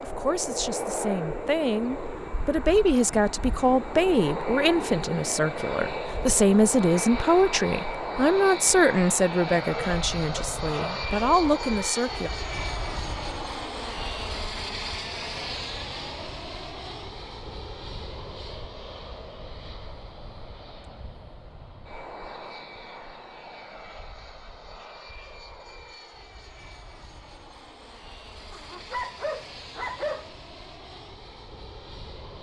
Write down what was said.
Of course it's just the same thing, but a baby has got to be called babe or infant in a circular, the same as it is in poetry. I'm not certain, said Rebecca conscientiously, but I'll look in the circular.